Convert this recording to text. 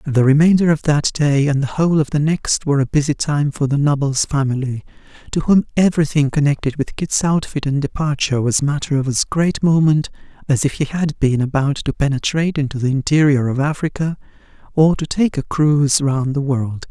The remainder of that day and the whole of the next were a busy time for the Nobles family, to whom everything connected with Kit's outfit and departure was matter of as great moment as if he had been about to penetrate into the interior of Africa or to take a cruise round the world.